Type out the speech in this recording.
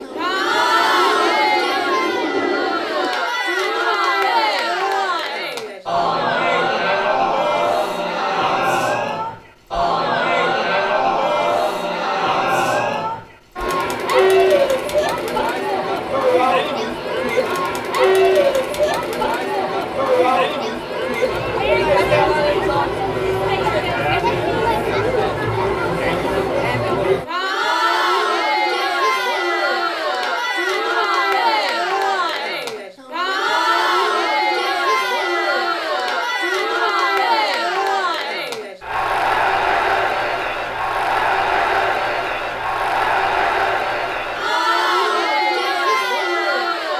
(no speech)